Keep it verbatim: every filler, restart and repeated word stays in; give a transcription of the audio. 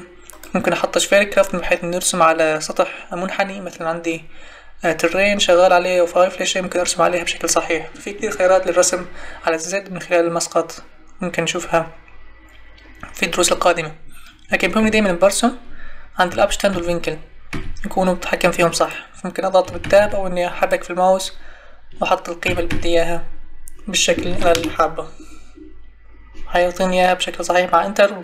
ممكن احط اشفار كرافت بحيث نرسم على سطح منحني. مثلا عندي ترين شغال عليه وفاي فلاشة ممكن ارسم عليها بشكل صحيح. في كتير خيارات للرسم على الزد من خلال المسقط ممكن نشوفها في الدروس القادمة. لكن بهمني دايما برسم عند الابشتاند والفينكل يكونوا بتحكم فيهم صح. ممكن اضغط بالتاب او اني احرك في الماوس واحط القيمة اللي بدي اياها بالشكل اللي انا حابه، هيعطيني اياها بشكل صحيح مع انتر.